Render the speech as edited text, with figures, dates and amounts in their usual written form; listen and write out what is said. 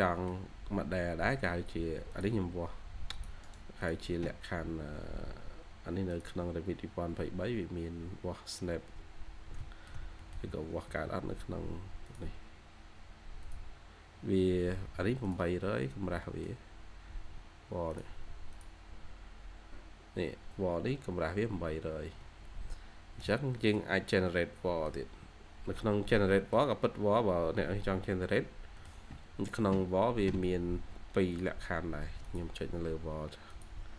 chẳng mặt đè đá cái chỉ ở đấy nhầm vào hay chỉ lẹ khăn anh ấy nơi khăn để vị quan phải bấy vì miền vào snap thì có vào cả ăn được khăn này vì ở đấyผมbay đấy camera vì vào đấy nè vào đấy camera vớiผมbay rồi chắc chừng ai generate vào thì nó khăn generate vào gặp bật vào vào này trong generate khăn vào vì miền pì lẹ khăn này nhưng chuyện lừa vào